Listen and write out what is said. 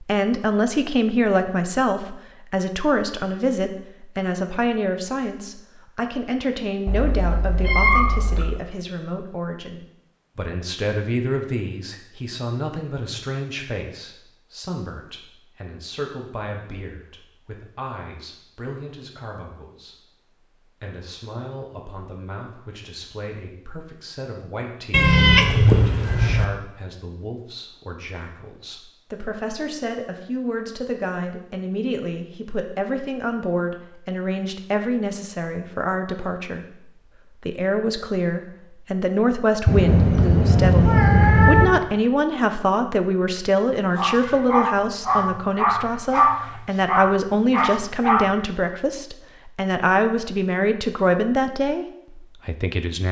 And unless he came here like myself, as a tourist on a visit, and as a pioneer of science, I can entertain no doubt of the authenticity of his remote origin." But instead of either of these, he saw nothing but a strange face, sunburnt and encircled by a beard, with eyes brilliant as carbuncles, and a smile upon the mouth which displayed a perfect set of white teeth, pointed and sharp as the wolf's or jackal's. The professor said a few words to the guide, and immediately he put everything on board and arranged every necessary for our departure. The air was clear, and the northwest wind blew steadily. Would not anyone have thought that we were still in our cheerful little house on the Königstrasse, and that I was only just coming down to breakfast, and that I was to be married to Gräuben that day? I think it is